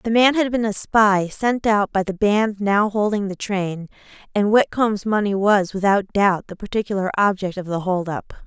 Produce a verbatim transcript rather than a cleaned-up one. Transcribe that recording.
The man had been a spy sent out by the band now holding the train, and Whitcomb's money was, without doubt, the particular object of the hold-up.